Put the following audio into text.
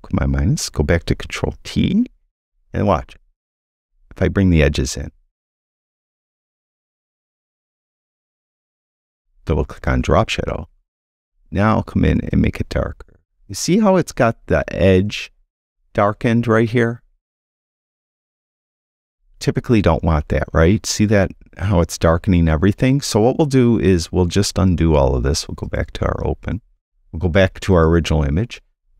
my minus, go back to Control T, and watch. If I bring the edges in, double click on Drop Shadow. Now I'll come in and make it darker. You see how it's got the edge darkened right here? Typically don't want that, right? See that, how it's darkening everything? So what we'll do is we'll just undo all of this. We'll go back to our open. We'll go back to our original image.